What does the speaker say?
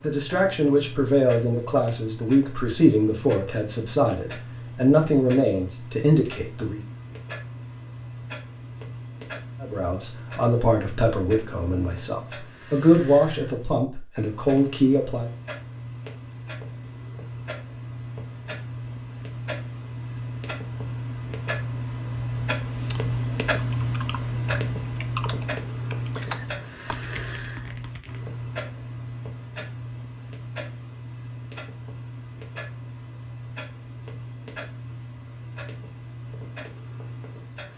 The distraction which prevailed in the classes the week preceding the 4th had subsided, and nothing remained to indicate the eyebrows on the part of Pepper Whitcomb and myself. A good wash at the pump and a cold key applied